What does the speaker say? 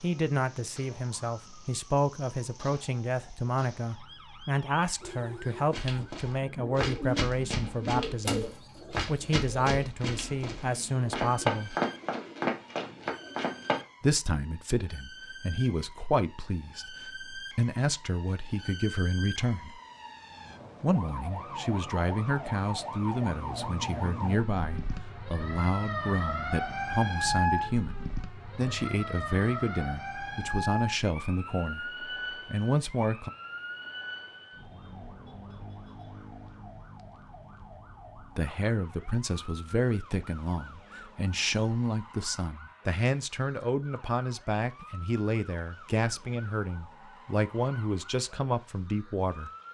He did not deceive himself. He spoke of his approaching death to Monica, and asked her to help him to make a worthy preparation for baptism, which he desired to receive as soon as possible. This time it fitted him, and he was quite pleased, and asked her what he could give her in return. One morning she was driving her cows through the meadows when she heard nearby a loud groan that almost sounded human. Then she ate a very good dinner, which was on a shelf in the corner, and once more the hair of the princess was very thick and long, and shone like the sun. The hands turned Odin upon his back, and he lay there, gasping and hurting, like one who has just come up from deep water.